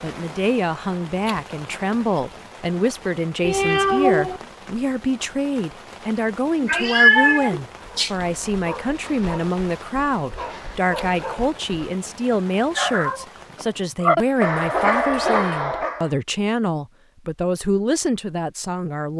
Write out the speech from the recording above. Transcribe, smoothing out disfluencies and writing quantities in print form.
But Medea hung back and trembled and whispered in Jason's ear, "We are betrayed and are going to our ruin, for I see my countrymen among the crowd, dark-eyed Colchi in steel mail shirts, such as they wear in my father's land." Other channel, but those who listen to that song are